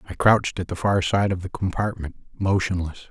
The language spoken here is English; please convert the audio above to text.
I crouched at the far side of the compartment, motionless,